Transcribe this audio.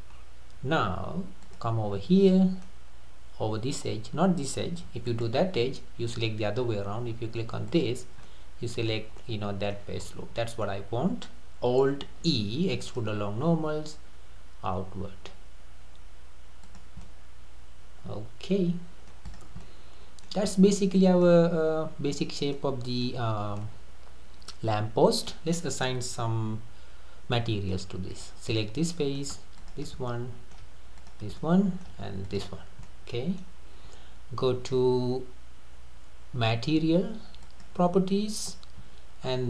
Now come over here, over this edge, not this edge. If you do that edge, you select the other way around. If you click on this, you select that base loop. That's what I want. Alt E, extrude along normals, outward. Okay, that's basically our basic shape of the lamppost. Let's assign some materials to this. Select this face, this one, and this one. Okay, go to material properties and